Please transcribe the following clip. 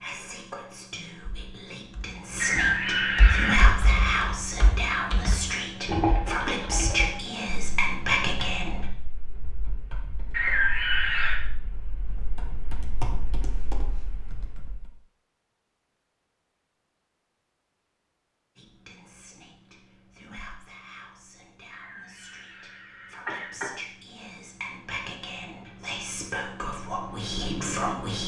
As sequence 2, it leaped and snaked throughout the house and down the street, from lips to ears and back again. Leaped and snaked throughout the house and down the street, from lips to ears and back again. They spoke of what we hid from we